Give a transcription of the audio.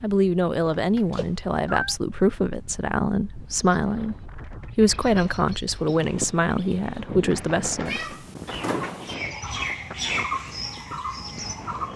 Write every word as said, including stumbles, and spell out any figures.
I believe no ill of anyone until I have absolute proof of it, said Alan, smiling. He was quite unconscious what a winning smile he had, which was the best sort.